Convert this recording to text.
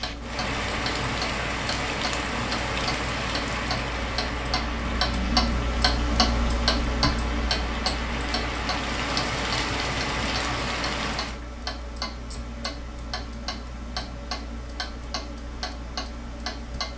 (no speech)